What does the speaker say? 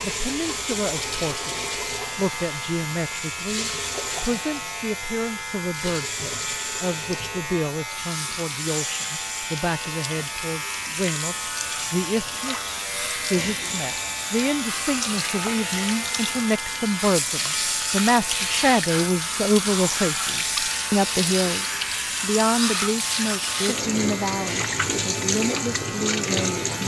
The peninsula of Porky, looked at geometrically, presents the appearance of a bird's head, of which the bill is turned toward the ocean, the back of the head towards Weymouth. The isthmus is its map. The indistinctness of evening intermixed and blurred them. The mask of shadow was over the faces. Up the hills, beyond the blue smoke drifting in the valley, with limitless blue waves.